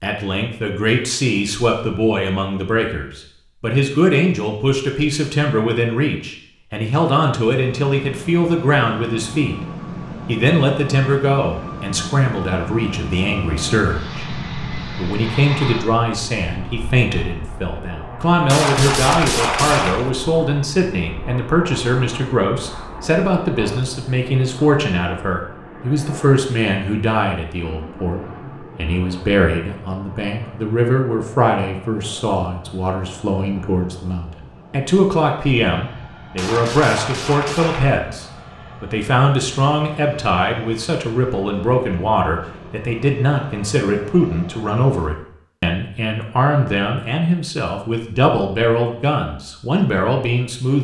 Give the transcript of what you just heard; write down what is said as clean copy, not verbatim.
At length a great sea swept the boy among the breakers, but his good angel pushed a piece of timber within reach, and he held on to it until he could feel the ground with his feet. He then let the timber go and scrambled out of reach of the angry surge. But when he came to the dry sand, he fainted and fell down. Clonmel, with her valuable cargo, was sold in Sydney, and the purchaser, Mr. Grose, set about the business of making his fortune out of her. He was the first man who died at the old port, and he was buried on the bank of the river where Friday first saw its waters flowing towards the mountain. At 2:00 p.m., they were abreast of Port Phillip Heads, but they found a strong ebb tide with such a ripple and broken water that they did not consider it prudent to run over it, and armed them and himself with double-barreled guns, one barrel being smooth